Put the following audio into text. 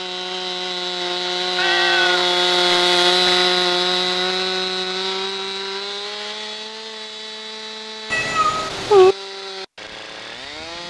(no speech)